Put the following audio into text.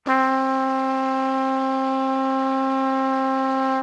(no speech)